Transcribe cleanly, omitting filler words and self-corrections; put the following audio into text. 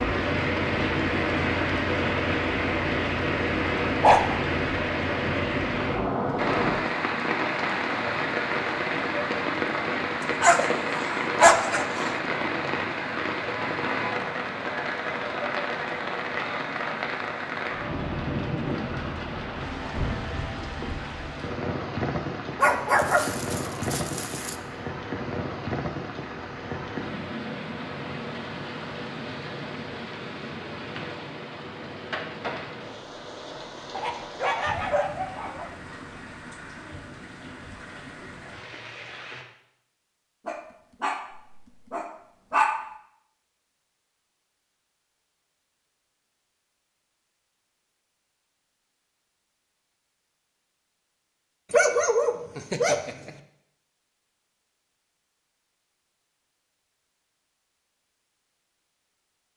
(no speech)